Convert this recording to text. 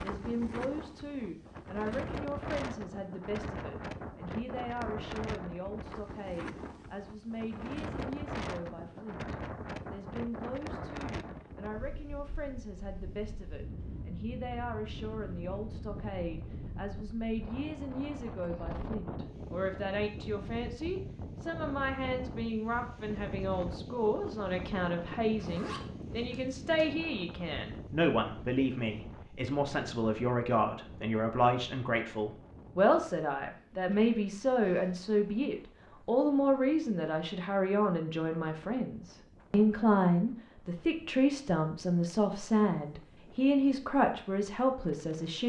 There's been blows too, and I reckon your friends has had the best of it, and here they are ashore in the old stockade, as was made years and years ago by Flint. There's been blows too, and I reckon your friends has had the best of it, and here they are ashore in the old stockade, as was made years and years ago by Flint. Or if that ain't to your fancy, some of my hands being rough and having old scores on account of hazing, then you can stay here, you can. No one, believe me, is more sensible of your regard than you're obliged and grateful. Well, said I, that may be so, and so be it. All the more reason that I should hurry on and join my friends. Incline, the thick tree stumps and the soft sand, he and his crutch were as helpless as a ship.